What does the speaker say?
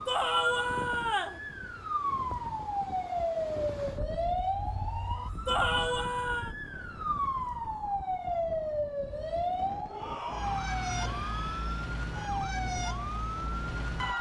(no speech)